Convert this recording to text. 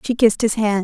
She kissed his hand.